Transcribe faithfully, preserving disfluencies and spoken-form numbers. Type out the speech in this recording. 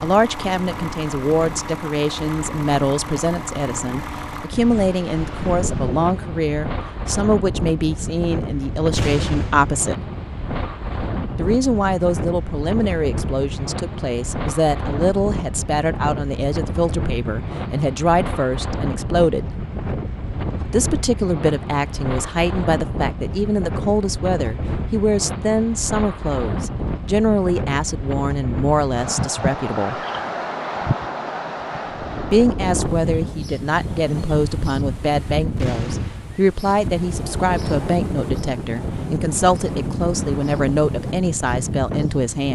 A large cabinet contains awards, decorations, and medals presented to Edison, accumulating in the course of a long career, some of which may be seen in the illustration opposite. The reason why those little preliminary explosions took place was that a little had spattered out on the edge of the filter paper and had dried first and exploded. This particular bit of acting was heightened by the fact that even in the coldest weather, he wears thin summer clothes, generally acid-worn and more or less disreputable. Being asked whether he did not get imposed upon with bad bank failures, he replied that he subscribed to a banknote detector and consulted it closely whenever a note of any size fell into his hand.